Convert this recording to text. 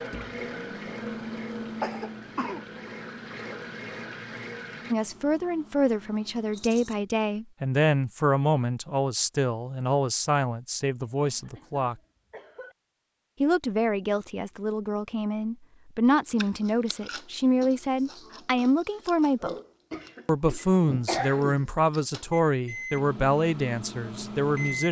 us further and further from each other day by day. And then, for a moment, all was still, and all was silent, save the voice of the clock. He looked very guilty as the little girl came in, but not seeming to notice it, she merely said, "I am looking for my boat." There were buffoons, there were improvisatori, there were ballet dancers, there were musicians.